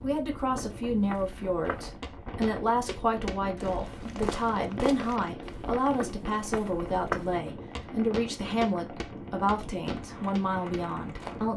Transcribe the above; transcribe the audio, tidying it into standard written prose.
We had to cross a few narrow fjords, and at last quite a wide gulf. The tide, then high, allowed us to pass over without delay, and to reach the hamlet of Alftanes, 1 mile beyond.